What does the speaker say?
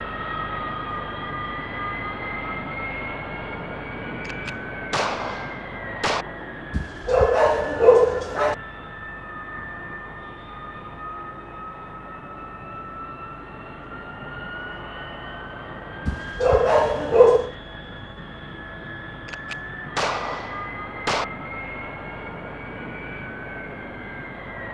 (no speech)